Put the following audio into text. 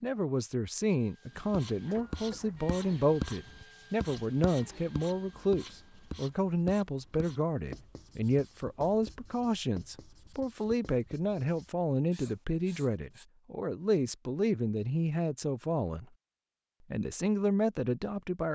Never was there seen a convent more closely barred and bolted. Never were nuns kept more recluse, or golden apples better guarded. And yet, for all his precautions, poor Felipe could not help falling into the pit he dreaded, or at least believing that he had so fallen. And the singular method adopted by